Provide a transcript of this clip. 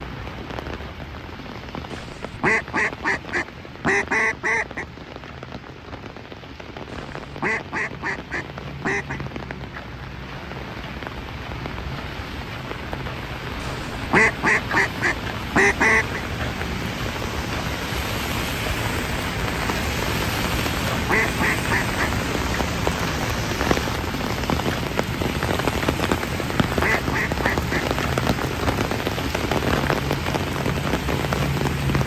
(no speech)